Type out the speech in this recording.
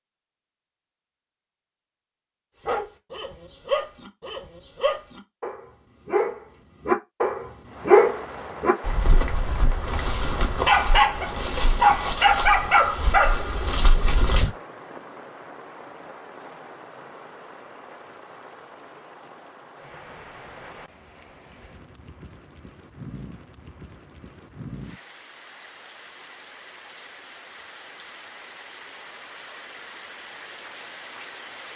(no speech)